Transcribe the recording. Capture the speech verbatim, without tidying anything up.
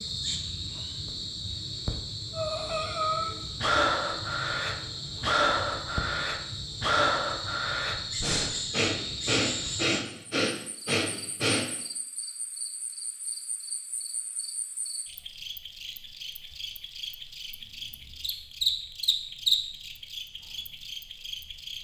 (no speech)